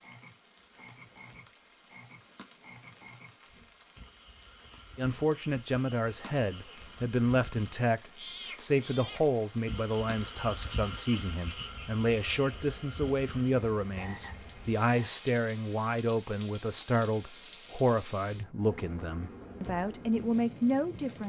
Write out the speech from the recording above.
The unfortunate jemadar's head had been left intact, save for the holes made by the lion's tusks on seizing him, and lay a short distance away from the other remains, the eyes staring wide open with a startled, horrified look in them. "And it will make no difference